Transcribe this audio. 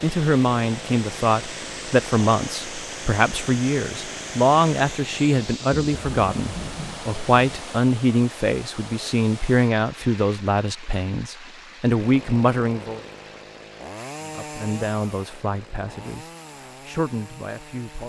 Into her mind came the thought that for months, perhaps for years, long after she had been utterly forgotten, a white, unheeding face would be seen peering out through those latticed panes, and a weak, muttering voice up and down those flagged passages, shortened by a few